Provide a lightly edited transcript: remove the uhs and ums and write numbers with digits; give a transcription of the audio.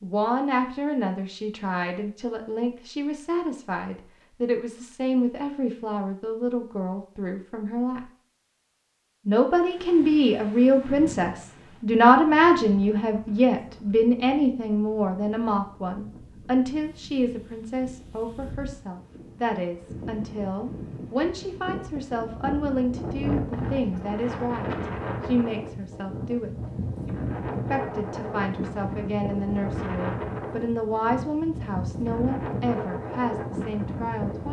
One after another she tried, until at length she was satisfied that it was the same with every flower the little girl threw from her lap. Nobody can be a real princess. Do not imagine you have yet been anything more than a mock one, until she is a princess over herself. That is, until, when she finds herself unwilling to do the thing that is right, she makes herself do it. Expected to find herself again in the nursery, but in the wise woman's house no one ever has the same trial twice.